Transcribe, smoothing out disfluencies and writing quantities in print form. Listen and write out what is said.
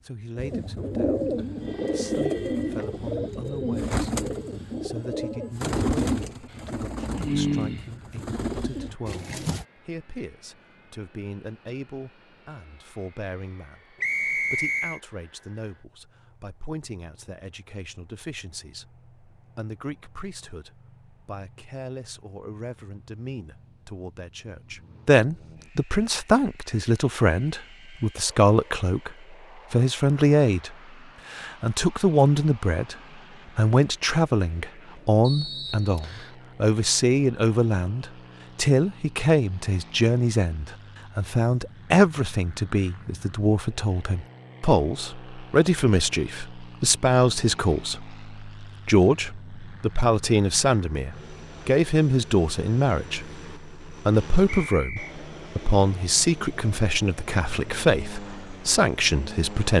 So he laid himself down, sleep fell upon him unawares, so that he did not wake till the clock striking 11:45. He appears to have been an able and forbearing man, but he outraged the nobles by pointing out their educational deficiencies, and the Greek priesthood by a careless or irreverent demeanour toward their church. Then the prince thanked his little friend with the scarlet cloak for his friendly aid, and took the wand and the bread, and went travelling on and on, over sea and over land, till he came to his journey's end, and found everything to be as the dwarf had told him. Pols, ready for mischief, espoused his cause. George, the Palatine of Sandomir, gave him his daughter in marriage, and the Pope of Rome, upon his secret confession of the Catholic faith, sanctioned his pretensions.